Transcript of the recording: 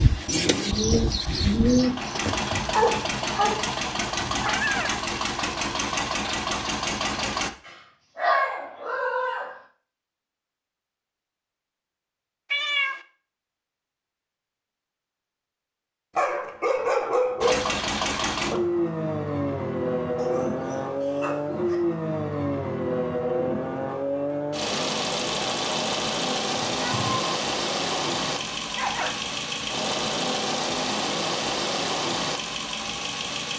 (no speech)